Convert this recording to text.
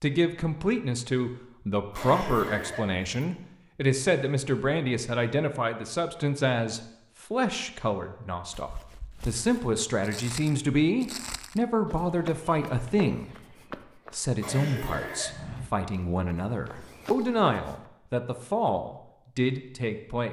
To give completeness to the proper explanation, it is said that Mr. Brandeis had identified the substance as flesh-colored nostoc. The simplest strategy seems to be, never bother to fight a thing. Set its own parts, fighting one another. No denial that the fall did take place.